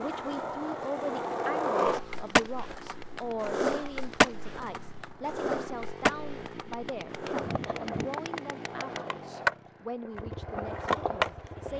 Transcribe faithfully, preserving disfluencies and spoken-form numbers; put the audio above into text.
which we flew over the angles of the rocks, or salient points of ice, letting ourselves down by their help and drawing them afterwards. When we reached the next turn,